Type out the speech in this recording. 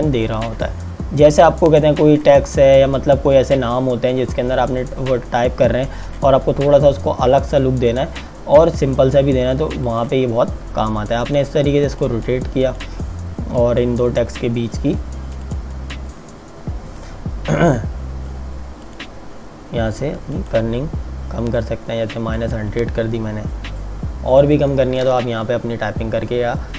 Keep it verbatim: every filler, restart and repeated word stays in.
दे रहा होता है। जैसे आपको कहते हैं कोई टैक्स है या मतलब कोई ऐसे नाम होते हैं जिसके अंदर आपने वो टाइप कर रहे हैं और आपको थोड़ा सा उसको अलग सा लुक देना है और सिंपल सा भी देना है, तो वहाँ पे ये बहुत काम आता है। आपने इस तरीके से इसको रोटेट किया और इन दो टेक्स्ट के बीच की यहाँ से अपनी कर्निंग कम कर सकते हैं, जैसे माइनस हंड्रेड कर दी मैंने। और भी कम करनी है तो आप यहाँ पे अपनी टाइपिंग करके या